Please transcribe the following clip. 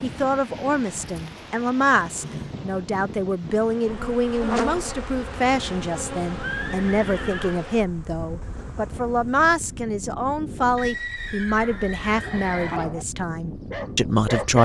He thought of Ormiston and La Masque. No doubt they were billing and cooing in most approved fashion just then, and never thinking of him, though. But for La Masque and his own folly, he might have been half married by this time. It might have tried